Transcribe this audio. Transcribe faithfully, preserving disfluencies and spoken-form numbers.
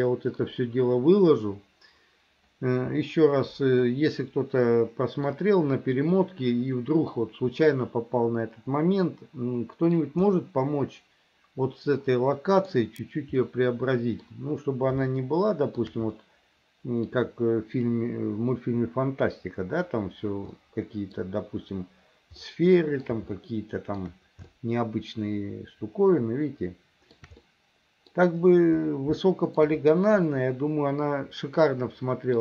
Я вот это все дело выложу. Еще раз, если кто-то посмотрел на перемотке и вдруг вот случайно попал на этот момент, кто-нибудь может помочь вот с этой локацией чуть-чуть ее преобразить? Ну, чтобы она не была, допустим, вот как в фильме, в мультфильме «Фантастика», да, там все какие-то, допустим, сферы, там какие-то там необычные штуковины, видите. Так бы высокополигональная, я думаю, она шикарно смотрелась.